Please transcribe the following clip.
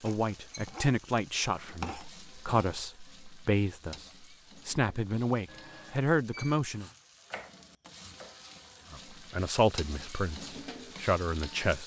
A white, actinic light shot from me, caught us, bathed us. Snap had been awake, had heard the commotion. "And assaulted Miss Prince. Shot her in the chest